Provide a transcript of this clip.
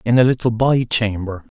in a little body chamber.